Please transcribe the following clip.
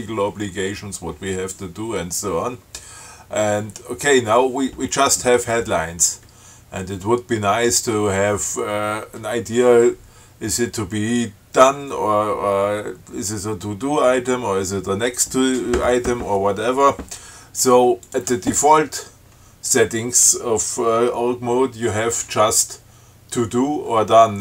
legal obligations, what we have to do, and so on. And okay, now we just have headlines, and it would be nice to have an idea, is it to be done, or is it a to-do item, or is it the next item, or whatever. So at the default settings of org mode you have just to do or done.